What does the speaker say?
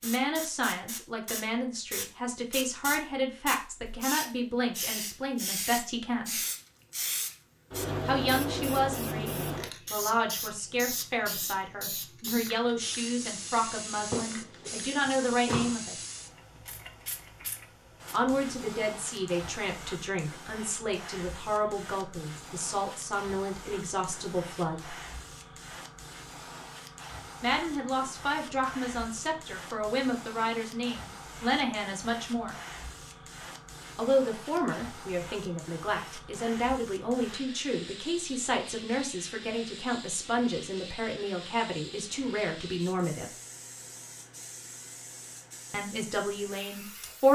man of science, like the man in the street, has to face hard-headed facts that cannot be blinked and explain them as best he can. How young she was and radiant. The lodge were scarce fair beside her, in her yellow shoes and frock of muslin. I do not know the right name of it. Onward to the Dead Sea they tramped to drink, unslaked and with horrible gulpings, the salt, somnolent, inexhaustible flood. Madden had lost 5 drachmas on Scepter for a whim of the rider's name. Lenehan as much more. Although the former, we are thinking of neglect, is undoubtedly only too true, the case he cites of nurses forgetting to count the sponges in the peritoneal cavity is too rare to be normative. And is W. Lane